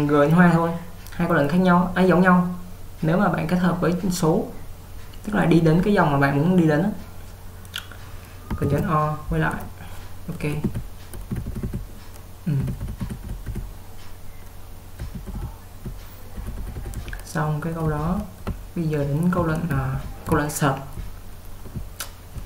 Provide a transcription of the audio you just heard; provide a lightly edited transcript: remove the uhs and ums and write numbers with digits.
G nhân Hoa thôi, hai con lệnh khác nhau, giống nhau. Nếu mà bạn kết hợp với số, tức là đi đến cái dòng mà bạn muốn đi đến đó. Ctrl O quay lại, ok. Xong cái câu đó, bây giờ đến câu lệnh search.